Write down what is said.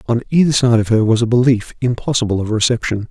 On either side of her was a belief impossible of reception.